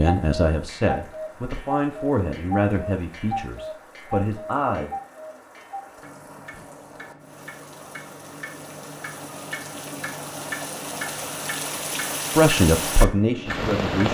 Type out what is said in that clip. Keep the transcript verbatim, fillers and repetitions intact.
And, as I have said, with a fine forehead and rather heavy features, but his eye... expression of pugnacious resolution.